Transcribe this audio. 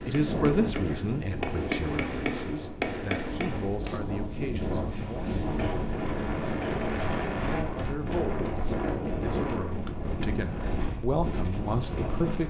It is for this reason, and please your references, that keyholes are the occasions of holes. Other holes in this world put together. Welcome once the perfect